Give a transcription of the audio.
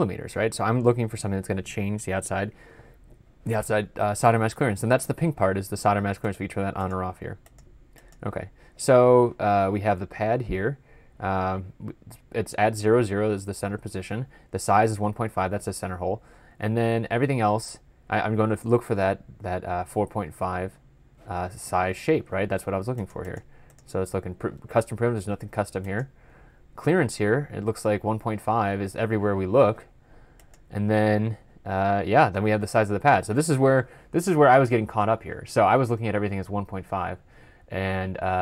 millimeters, right? So I'm looking for something that's going to change the outside solder mask clearance, and that's the pink part, is the solder mask clearance. We turn that on or off here. Okay, so we have the pad here. It's at 0, 0 is the center position. The size is 1.5. That's the center hole, and then everything else, I'm going to look for that 4.5 size shape, right? That's what I was looking for here. So it's looking custom prim. There's nothing custom here. Clearance here, it looks like 1.5 is everywhere we look, and then yeah, then we have the size of the pad. So this is where I was getting caught up here. So I was looking at everything as 1.5, and